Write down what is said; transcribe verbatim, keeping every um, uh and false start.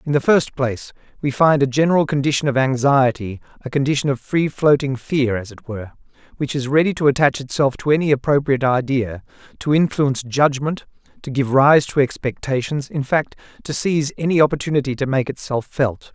In the first place, we find a general condition of anxiety, a condition of free-floating fear, as it were, which is ready to attach itself to any appropriate idea, to influence judgment, to give rise to expectations, in fact, to seize any opportunity to make itself felt.